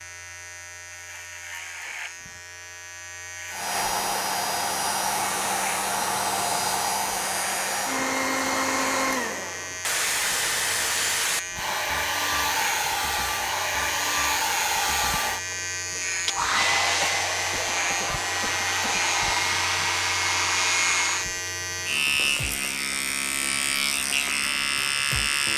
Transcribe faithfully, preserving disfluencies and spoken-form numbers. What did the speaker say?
(no speech)